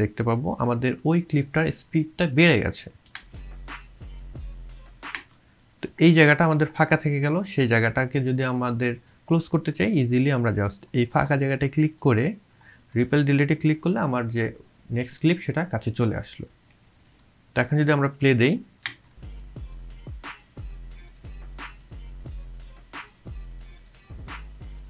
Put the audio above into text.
দেখতে পাবো আমাদের ওই ক্লিপটার স্পিডটা বেড়ে গেছে। তো এই জায়গাটা আমাদের ফাঁকা থেকে গেল, সেই জায়গাটাকে যদি আমাদের ক্লোজ করতে চাই ইজিলি আমরা জাস্ট এই ফাঁকা জায়গাটায় ক্লিক করে রিপেল ডিলিটে ক্লিক করলে আমার যে নেক্সট ক্লিপ সেটা কাছে চলে আসলো। তো এখন যদি আমরা প্লে দেই,